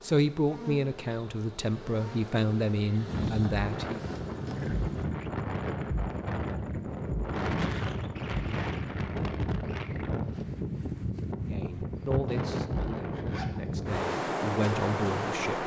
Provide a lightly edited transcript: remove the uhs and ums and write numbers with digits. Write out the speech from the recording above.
So he brought me an account of the tempera he found them in, and that again. And all this, and literally the next day we went on board the ship.